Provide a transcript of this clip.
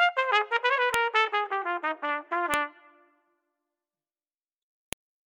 (no speech)